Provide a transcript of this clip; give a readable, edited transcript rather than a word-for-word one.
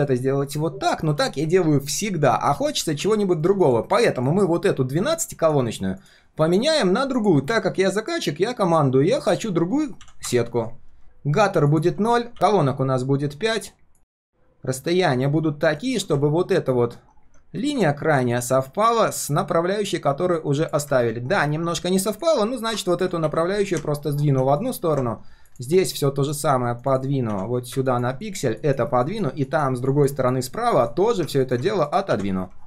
это сделать вот так, но так я делаю всегда, а хочется чего-нибудь другого. Поэтому мы вот эту 12-колоночную поменяем на другую. Так как я заказчик, я командую, я хочу другую сетку. Гаттер будет 0, колонок у нас будет 5. Расстояния будут такие, чтобы вот эта вот линия крайняя совпала с направляющей, которую уже оставили. Да, немножко не совпало, ну значит вот эту направляющую просто сдвину в одну сторону. Здесь все то же самое подвину вот сюда на пиксель, это подвину, и там с другой стороны справа тоже все это дело отодвину.